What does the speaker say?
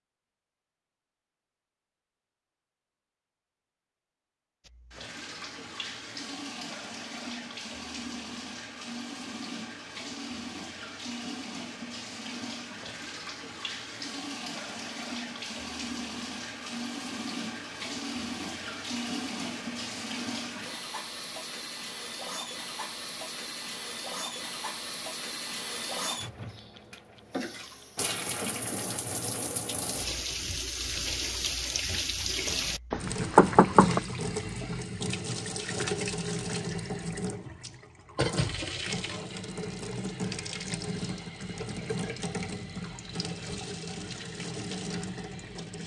(no speech)